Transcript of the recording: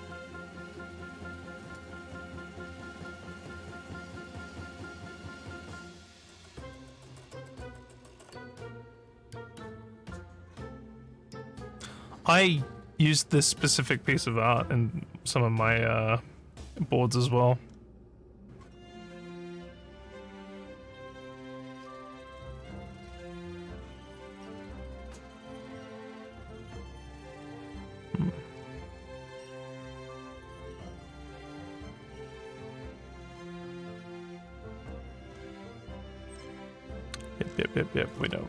I used this specific piece of art in some of my boards as well. Yep, we know.